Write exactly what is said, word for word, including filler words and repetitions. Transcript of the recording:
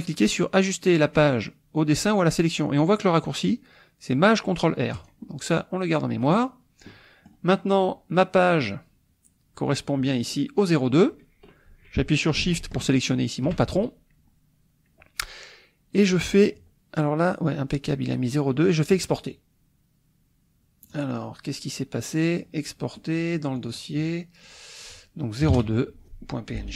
cliquer sur ajuster la page au dessin ou à la sélection, et on voit que le raccourci, c'est Maj contrôle R. Donc ça, on le garde en mémoire. Maintenant, ma page correspond bien ici au zéro deux. J'appuie sur Shift pour sélectionner ici mon patron. Et je fais, alors là, ouais, impeccable, il a mis zéro deux, et je fais exporter. Alors, qu'est-ce qui s'est passé? Exporter dans le dossier, donc zéro deux point P N G.